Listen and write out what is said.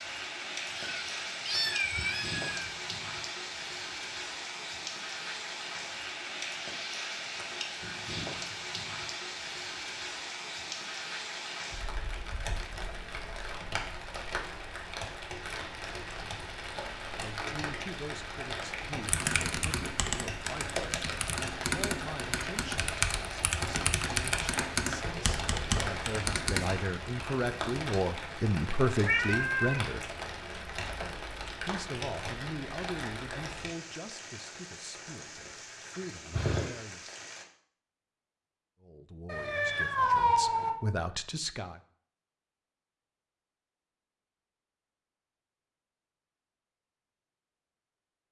Those critics has been either incorrectly or imperfectly rendered. Least of all, have you utterly conformed justice to the spirit of freedom and fairness. Old warriors give utterance without disguise.